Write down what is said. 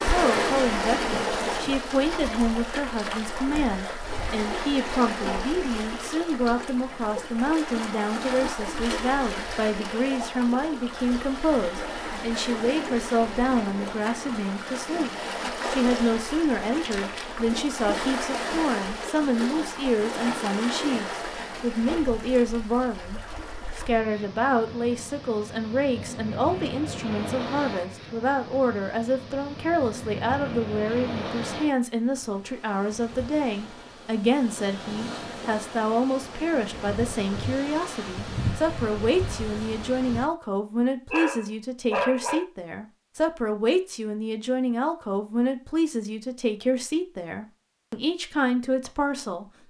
Calling Vecna, she acquainted him with her husband's command, and he, promptly obedient, soon brought them across the mountain down to their sister's valley. By degrees her mind became composed, and she laid herself down on the grassy bank to sleep. She had no sooner entered than she saw heaps of corn, some in loose ears and some in sheaves, with mingled ears of barley. Scattered about lay sickles and rakes and all the instruments of harvest, without order, as if thrown carelessly out of the weary reaper's hands in the sultry hours of the day. Again, said he, hast thou almost perished by the same curiosity? Supper awaits you in the adjoining alcove when it pleases you to take your seat there. Supper awaits you in the adjoining alcove when it pleases you to take your seat there. Each kind to its parcel,